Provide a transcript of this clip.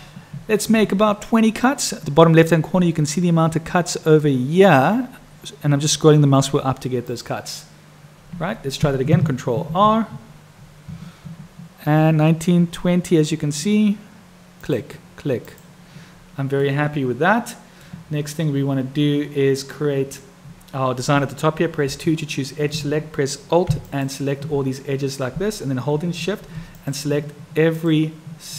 Let's make about 20 cuts. At the bottom left-hand corner, you can see the amount of cuts over here. And I'm just scrolling the mouse wheel up to get those cuts. Right, let's try that again. Control R. And 1920, as you can see, click, click. I'm very happy with that. Next thing we want to do is create our design at the top here. Press 2 to choose edge select. Press Alt and select all these edges like this, and then holding Shift and select every